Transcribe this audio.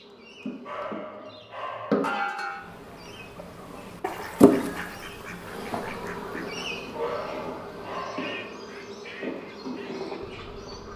(no speech)